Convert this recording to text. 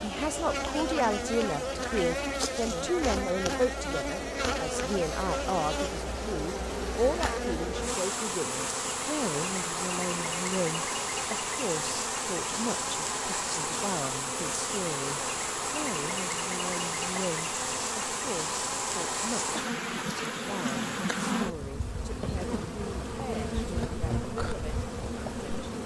He has not cordiality enough to feel when two men are in a boat together, as he and I are because of food, all that feeling should go to wind. Mary wanted to remain in her room. Of course, thought much of Professor De Baron and his story. Mary wanted to remain in her room. Of course, thought much of Professor De Baron and his story. Took care of the hair.